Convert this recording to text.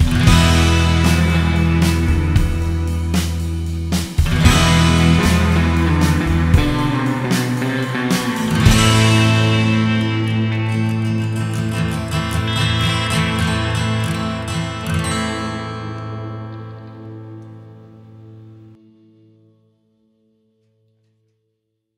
(no speech)